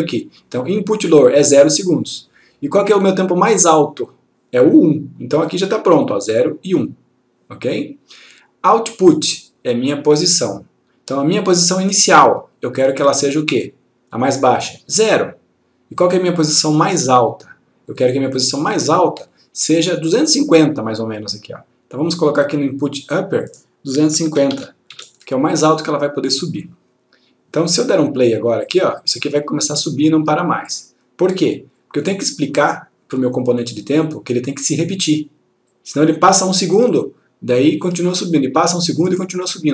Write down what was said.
aqui. Então, input lower é 0 segundos. E qual que é o meu tempo mais alto? É o 1. Então, aqui já está pronto, ó, 0 e 1. Ok? Output é minha posição. Então, a minha posição inicial, eu quero que ela seja o quê? A mais baixa? 0. E qual que é a minha posição mais alta? Eu quero que a minha posição mais alta seja 250, mais ou menos, aqui, ó. Então, vamos colocar aqui no input upper 250, que é o mais alto que ela vai poder subir. Então, se eu der um play agora aqui, ó, isso aqui vai começar a subir e não para mais. Por quê? Porque eu tenho que explicar para o meu componente de tempo que ele tem que se repetir. Senão ele passa um segundo, daí continua subindo. E passa um segundo e continua subindo.